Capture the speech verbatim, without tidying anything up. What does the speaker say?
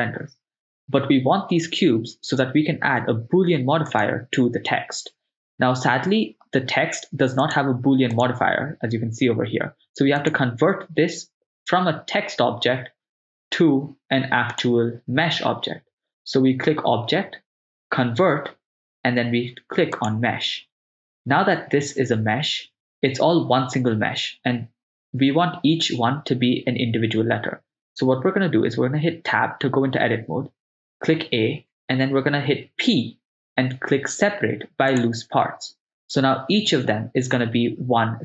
renders. But we want these cubes so that we can add a Boolean modifier to the text. Now, sadly, the text does not have a Boolean modifier, as you can see over here. So we have to convert this from a text object to an actual mesh object. So we click Object, Convert, and then we click on Mesh. Now that this is a mesh, it's all one single mesh, and we want each one to be an individual letter. So what we're going to do is we're going to hit Tab to go into edit mode, click A, and then we're going to hit P and click Separate by Loose Parts. So now each of them is going to be one